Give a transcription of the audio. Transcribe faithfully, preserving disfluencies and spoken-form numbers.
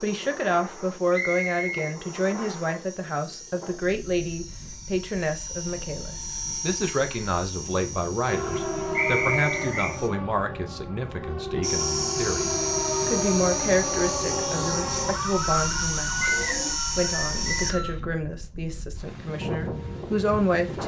But he shook it off before going out again to join his wife at the house of the great lady patroness of Michaelis. This is recognized of late by writers that perhaps do not fully mark its significance to economic theory. Could be more characteristic of the respectable bondsman, went on, with a touch of grimness, the assistant commissioner, whose own wife,